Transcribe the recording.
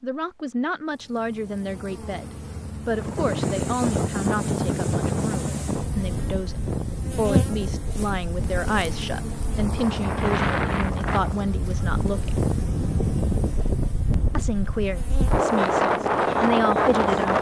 The rock was not much larger than their great bed, but of course they all knew how not to take up much room, and they were dozing, or at least lying with their eyes shut, and pinching occasionally when they thought Wendy was not looking. "Passing queer," Smee said, and they all fidgeted